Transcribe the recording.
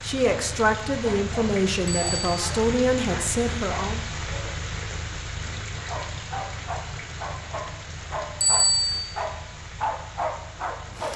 She extracted the information that the Bostonian had sent her on.